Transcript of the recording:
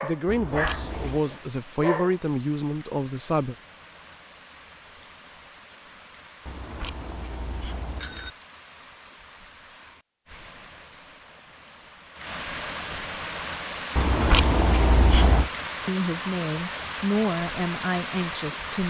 The Green Box was the favorite amusement of the suburb. His name, nor am I anxious to